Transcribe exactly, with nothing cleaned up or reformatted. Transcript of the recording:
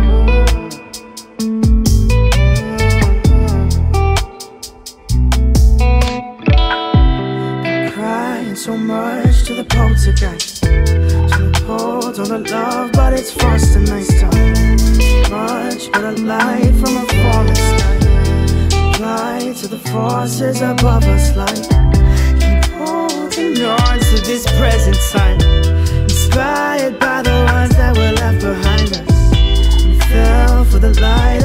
So much to the poltergeist, trying to hold on to love, but it's fast and nice time. Much better light from a falling sky, apply to the forces above us like keep holding on to this present time, inspired by the ones that were left behind us. We fell for the light